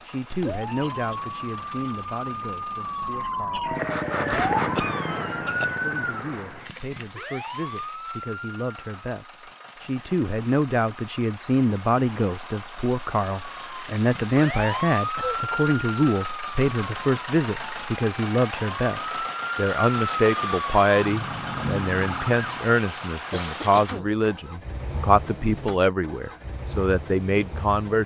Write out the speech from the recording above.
She too had no doubt that she had seen the body ghost of poor Carl. According to rule, paid her the first visit because he loved her best. She too had no doubt that she had seen the body ghost of poor Carl, and that the vampire had, according to rule, paid her the first visit because he loved her best. Their unmistakable piety and their intense earnestness in the cause of religion caught the people everywhere, so that they made converts